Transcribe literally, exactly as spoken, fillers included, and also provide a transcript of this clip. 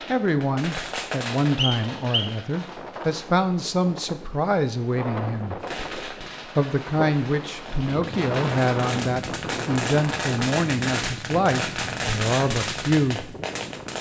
Everyone, at one time or another, has found some surprise awaiting him, of the kind which Pinocchio had on that eventful morning of his life there are but few.